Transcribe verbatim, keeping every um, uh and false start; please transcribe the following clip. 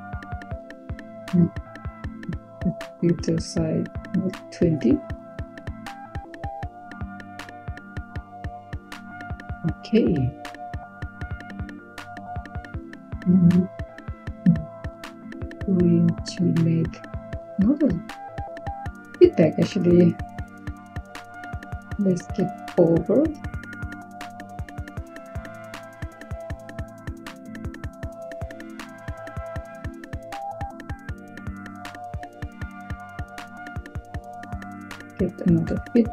Computer side twenty. Okay. Mm-hmm. Going to make another feedback. Actually, let's get over. Get another feedback.